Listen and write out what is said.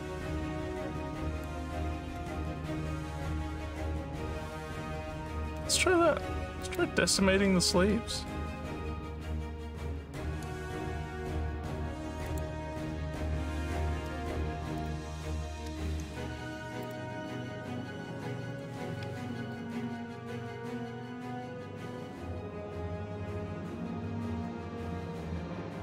Let's try that. Let's try decimating the slaves.